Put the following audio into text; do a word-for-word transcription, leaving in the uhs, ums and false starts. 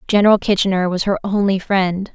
General Kitchener was her only friend.